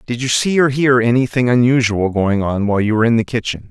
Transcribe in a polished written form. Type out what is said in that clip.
Did you see or hear anything unusual going on while you were in the kitchen?